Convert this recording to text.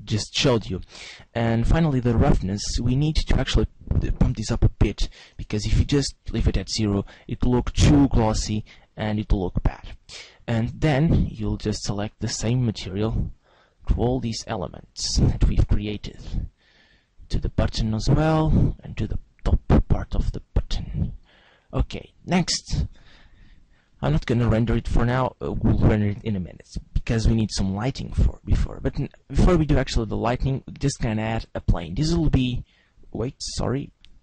just showed you. And finally, the roughness, we need to actually pump this up a bit, because if you just leave it at 0, it will look too glossy and it will look bad. And then you'll just select the same material to all these elements that we've created, to the button as well, and to the top part of the button. Okay, next, I'm not gonna render it for now, we'll render it in a minute, because we need some lighting before. But before we do actually the lighting, we're just gonna add a plane. This will be, wait, sorry,